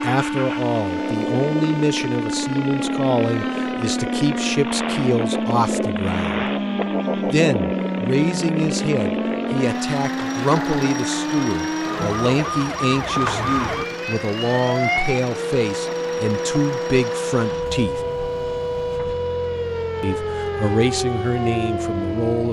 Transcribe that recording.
After all, the only mission of a seaman's calling is to keep ships' keels off the ground. Then, raising his head, he attacked grumpily the steward, a lanky, anxious youth with a long, pale face and 2 big front teeth, erasing her name from the roll